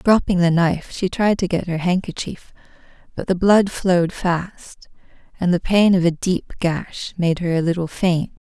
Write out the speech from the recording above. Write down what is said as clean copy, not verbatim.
Dropping the knife, she tried to get her handkerchief, but the blood flowed fast, and the pain of a deep gash made her a little faint